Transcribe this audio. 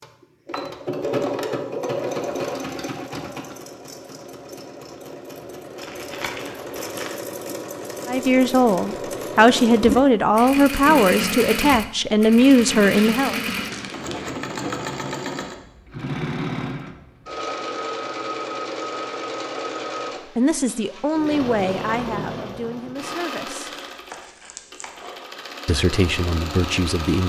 Years old, how she had devoted all her powers to attach and amuse her in health. And this is the only way I have of doing him a service. Dissertation on the virtues of the